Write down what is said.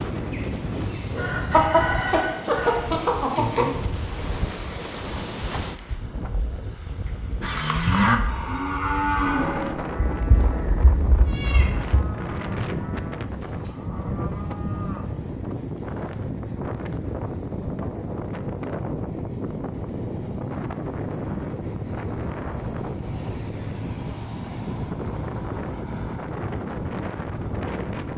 (no speech)